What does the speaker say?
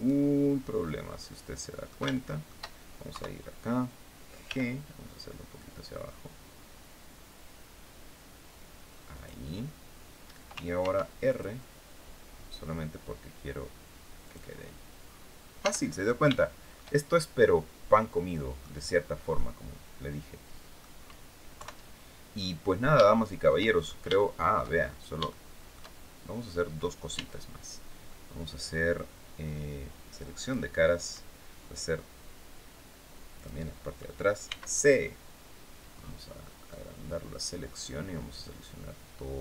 un problema, si usted se da cuenta. Vamos a ir acá, G, vamos a hacerlo un poquito hacia abajo. Ahí. Y ahora R, solamente porque quiero que quede ahí. Fácil, ¿se dio cuenta? Esto es pero pan comido, de cierta forma, como le dije. Y pues nada, damas y caballeros, creo... vean, solo... Vamos a hacer dos cositas más. Vamos a hacer selección de caras. Vamos a hacer también la parte de atrás. C. Vamos a agrandar la selección y vamos a seleccionar